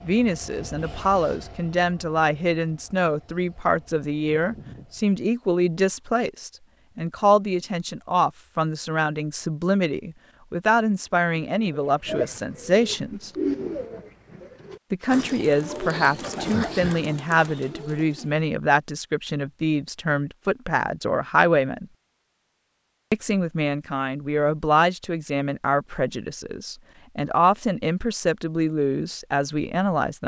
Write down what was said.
Venuses and Apollos, condemned to lie hid in snow 3 parts of the year, seemed equally displaced, and called the attention off from the surrounding sublimity without inspiring any voluptuous sensations. The country is, perhaps, too thinly inhabited to produce many of that description of thieves termed footpads or highwaymen. Mixing with mankind, we are obliged to examine our prejudices, and often imperceptibly lose as we analyze them.